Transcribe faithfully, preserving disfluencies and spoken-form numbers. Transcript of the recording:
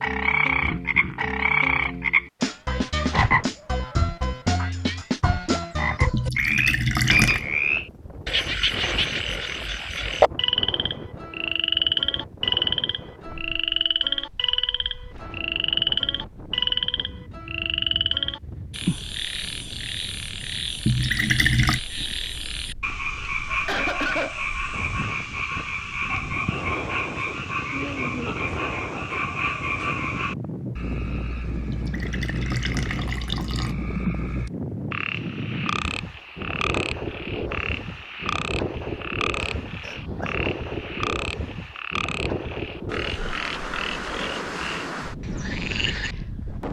(no speech)